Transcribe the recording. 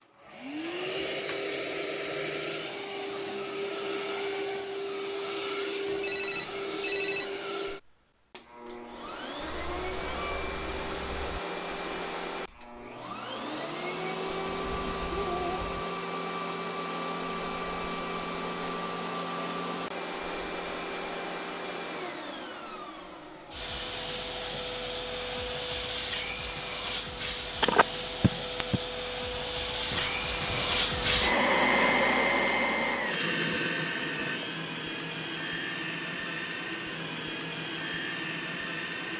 (no speech)